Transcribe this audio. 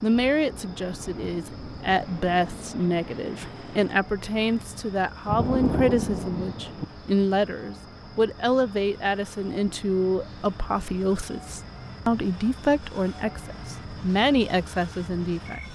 The Marriott suggested is, at best, negative, and appertains to that hobbling criticism which, in letters, would elevate Addison into apotheosis. Found a defect or an excess. Many excesses and defects.